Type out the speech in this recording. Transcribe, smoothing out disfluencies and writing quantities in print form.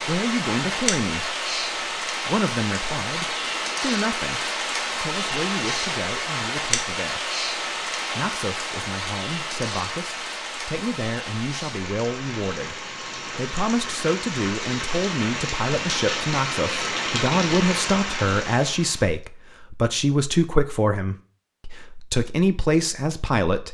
Where are you going to carry me? One of them replied, Fear nothing. Tell us where you wish to go, and we will take you there. Naxos is my home, said Bacchus. Take me there, and you shall be well rewarded. They promised so to do, and told me to pilot the ship to Naxos. The god would have stopped her as she spake, but she was too quick for him. Took any place as pilot,